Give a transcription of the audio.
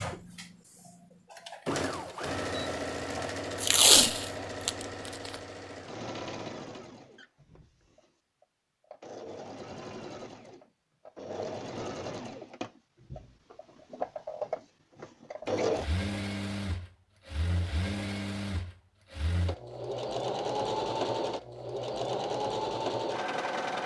(no speech)